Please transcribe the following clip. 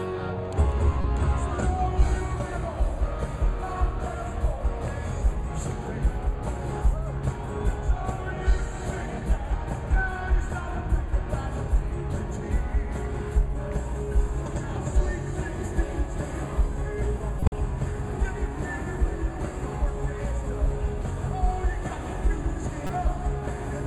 (no speech)